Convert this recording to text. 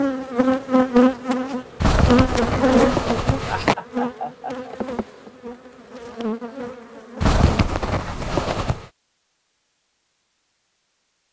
(no speech)